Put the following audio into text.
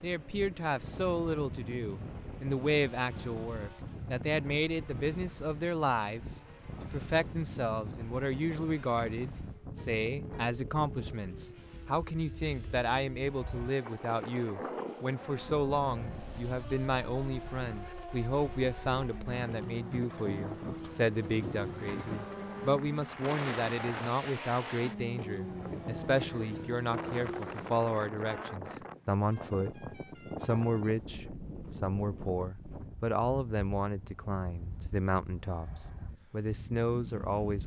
They appeared to have so little to do, in the way of actual work, that they had made it the business of their lives to perfect themselves in what are usually regarded, say, as accomplishments. How can you think that I am able to live without you, when for so long you have been my only friend? We hope we have found a plan that may do for you, said the big duck gravely. But we must warn you that it is not without great danger, especially if you are not careful to follow our directions. Some on foot, some were rich, some were poor, but all of them wanted to climb to the mountain tops, where the snows are always